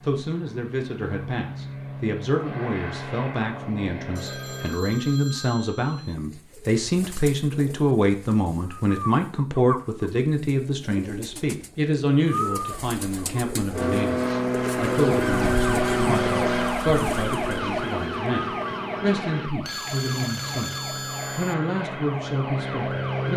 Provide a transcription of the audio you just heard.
So soon as their visitor had passed, the observant warriors fell back from the entrance, and ranging themselves about him, they seemed patiently to await the moment when it might comport with the dignity of the stranger to speak. It is unusual to find an encampment of the natives, like those of the North, guarded by the presence of armed men. Rest in peace, for the moment, son. When our last word shall be spoken,